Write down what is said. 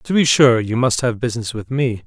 To be sure, you must have business with me,